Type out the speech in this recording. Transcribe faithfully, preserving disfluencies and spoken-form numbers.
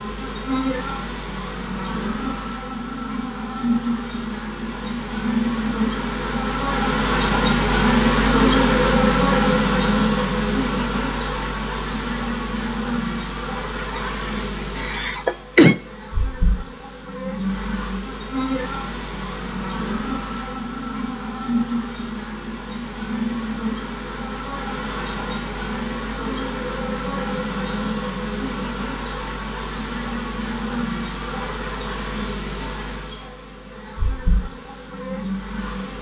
(no speech)